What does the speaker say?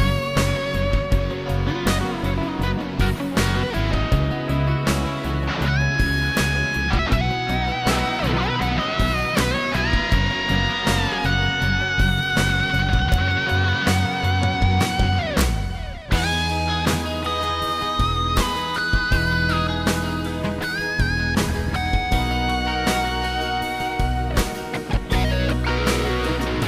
(no speech)